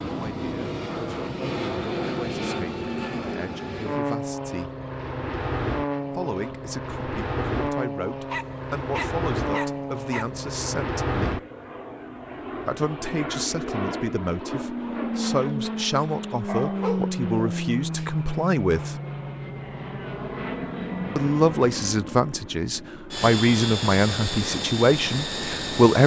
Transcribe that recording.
No idea how to always escape the edge of your vivacity. Following is a copy of what I wrote, and what follows that of the answers sent me. Advantageous settlements be the motive, Soames shall not offer what he will refuse to comply with. Lovelace's advantages, by reason of my unhappy situation, will